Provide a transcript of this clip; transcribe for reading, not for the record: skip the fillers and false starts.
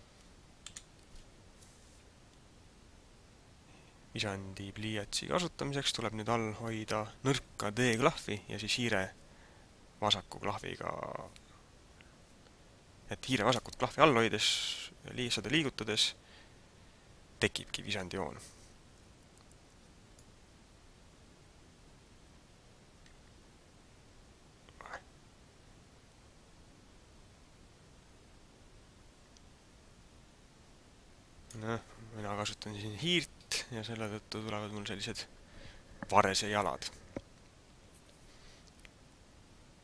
Visandi pliiatsi kasutamiseks tuleb nüüd all hoida nõrka D-klahvi ja siis hiire vasaku klahviga. Et hiire vasakut klahvi all hoides ja seda liigutades tekibki visandioon. Mina kasutan siin hiirt ja selle tõttu tulevad mul sellised varese jalad.